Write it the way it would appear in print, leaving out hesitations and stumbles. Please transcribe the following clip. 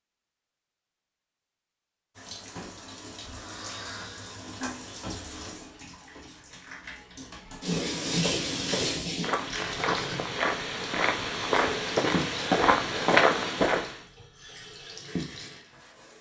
(no speech)